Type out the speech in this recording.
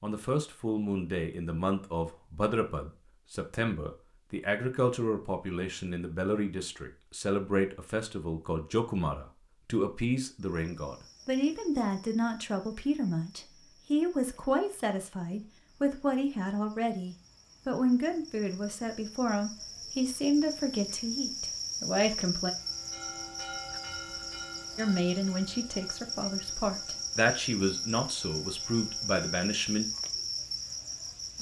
On the first full moon day in the month of Bhadrapad, September, the agricultural population in the Bellary district celebrate a festival called Jokumara to appease the rain god. But even that did not trouble Peter much. He was quite satisfied with what he had already. But when good food was set before him, he seemed to forget to eat. The wife complained her maiden when she takes her father's part. That she was not so was proved by the banishment